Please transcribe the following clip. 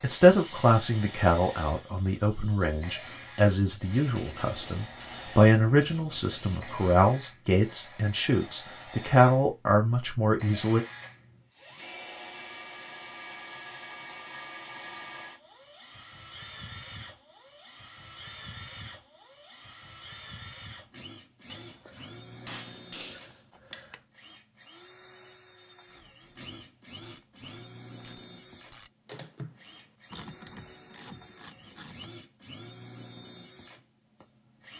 Instead of classing the cattle out on the open range, as is the usual custom, by an original system of corrals, gates and chutes the cattle are much more easily